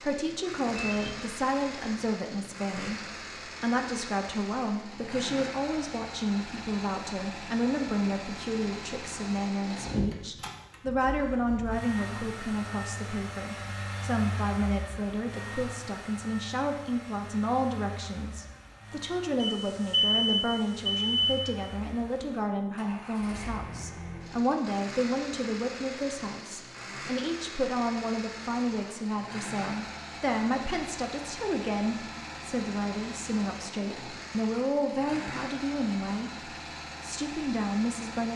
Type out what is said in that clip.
Her teacher called her the silent observant Miss Fanny, and that described her well, because she was always watching people about her and remembering their peculiar tricks of manner and speech. The writer went on driving her quill pen across the paper. Some 5 minutes later, the quill stuck and sent a shower of ink blots in all directions. The children of the woodmaker and the burning children played together in a little garden behind the farmer's house, and one day they went into the woodmaker's house, and each put on one of the fine wigs he had for sale. "There, my pen stubbed its toe again," said the writer, sitting up straight. "No, we're all very proud of you anyway." Stooping down, Mrs. Bennet